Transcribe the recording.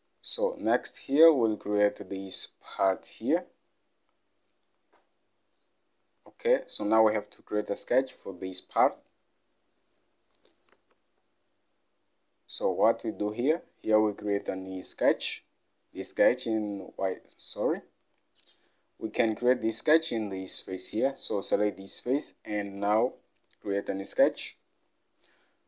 So next here we'll create this part here. Okay, so now we have to create a sketch for this part. So what we do here we create a new sketch. This sketch in we can create this sketch in this face here. So select this face and now create a new sketch.